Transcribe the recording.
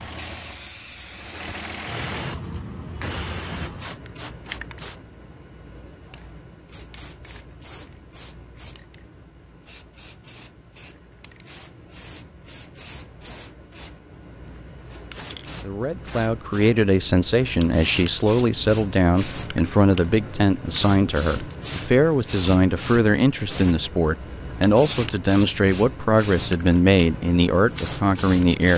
The red cloud created a sensation as she slowly settled down in front of the big tent assigned to her. The fair was designed to further interest in the sport and also to demonstrate what progress had been made in the art of conquering the air.